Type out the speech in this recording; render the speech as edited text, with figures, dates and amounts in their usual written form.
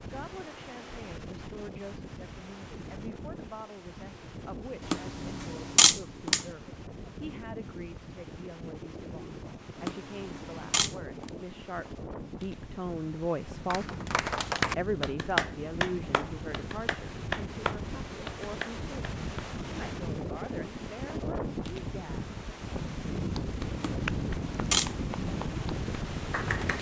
Goblet of champagne restored Joseph's equanimity, and before the bottle was empty, of which, as Minfield took to observe it, he had agreed to take the young ladies to Boston. As she came to the last word, his sharp, deep-toned voice faltered. Everybody felt the allusion to her departure, and to her couple or pursuit. I go farther and spare what you gather.